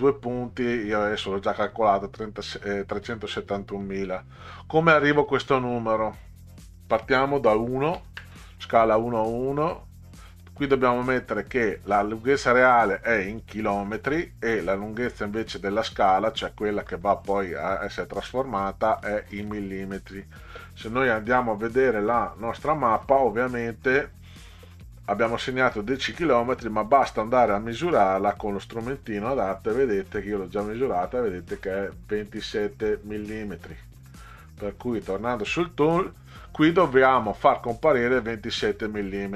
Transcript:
2 punti, io adesso l'ho già calcolato, 371.000. Come arrivo a questo numero? Partiamo da 1, scala 1 a 1, qui dobbiamo mettere che la lunghezza reale è in chilometri e la lunghezza invece della scala, cioè quella che va poi a essere trasformata, è in millimetri. Se noi andiamo a vedere la nostra mappa, ovviamente abbiamo segnato 10 km, ma basta andare a misurarla con lo strumentino adatto e vedete che io l'ho già misurata, vedete che è 27 mm. Per cui, tornando sul tool, qui dobbiamo far comparire 27 mm.